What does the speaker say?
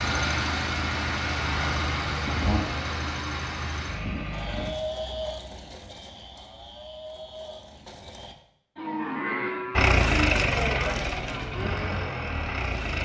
(no speech)